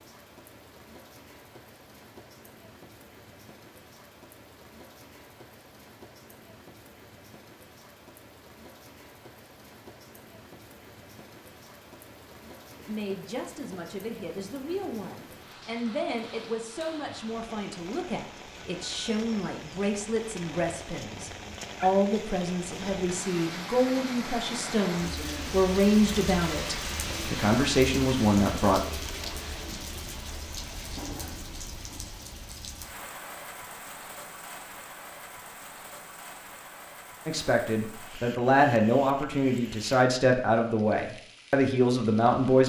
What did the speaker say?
Made just as much of a hit as the real one. And then it was so much more fun to look at. It shone like bracelets and breastpins. All the presents it had received, gold and precious stones, were arranged about it. The conversation was one that brought unexpected that the lad had no opportunity to sidestep out of the way. By the heels of the mountain boys